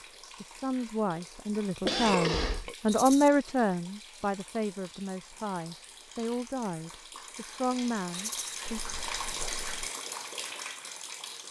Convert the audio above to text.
his son's wife, and a little child. And on their return, by the favour of the Most High, they all died. The strong man